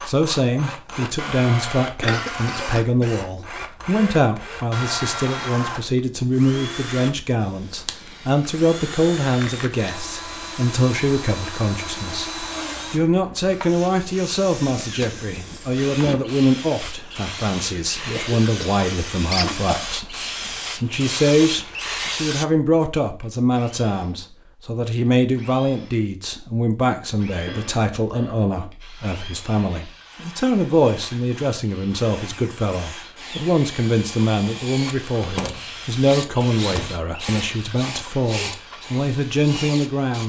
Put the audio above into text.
So saying, he took down his flat cap from its peg on the wall, and went out, while his sister at once proceeded to remove the drenched garments, and to rub the cold hands of the guest until she recovered consciousness. "You have not taken a wife to yourself, Master Geoffrey, or you would know that women oft have fancies which wander widely from hard facts. And she says she would have him brought up as a man-at-arms, so that he may do valiant deeds and win back some day the title and honour of his family." The tone of voice and the addressing of himself as Goodfellow at once convinced the man that the woman before him was no common wayfarer, and that she was about to fall and lay her gently on the ground